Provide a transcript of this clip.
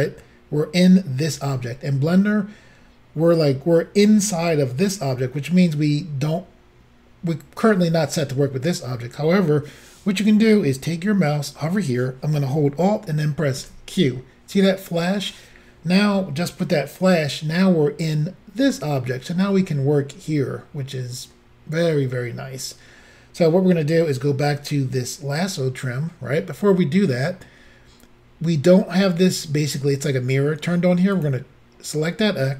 right? We're in this object. In Blender, we're inside of this object, which means we're currently not set to work with this object. However, what you can do is take your mouse, hover here. I'm going to hold Alt and then press Q. See that flash? Now, just put that flash. Now we're in this object. So now we can work here, which is very, very nice. So what we're going to do is go back to this lasso trim, right? Before we do that, we don't have this, basically, it's like a mirror turned on here. We're going to select that X.